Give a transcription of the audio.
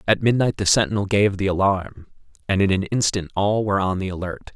At midnight the sentinel gave the alarm, and in an instant all were on the alert.